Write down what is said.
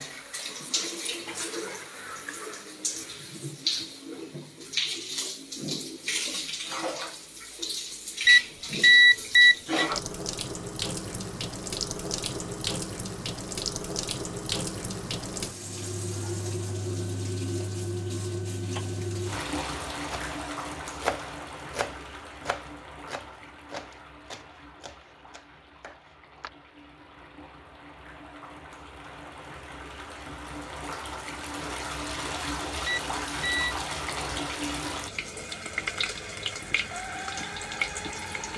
(no speech)